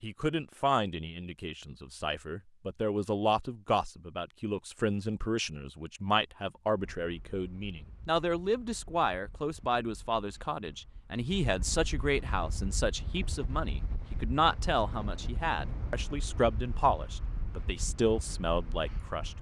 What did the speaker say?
He couldn't find any indications of cipher, but there was a lot of gossip about Keylog's friends and parishioners which might have arbitrary code meaning. Now there lived a squire close by to his father's cottage, and he had such a great house and such heaps of money, he could not tell how much he had. Freshly scrubbed and polished, but they still smelled like crushed